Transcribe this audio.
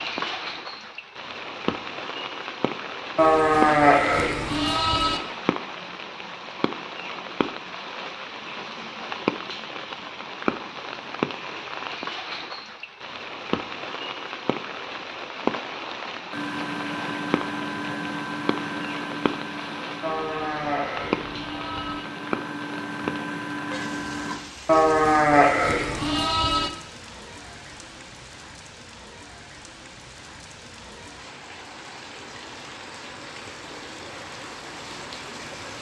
(no speech)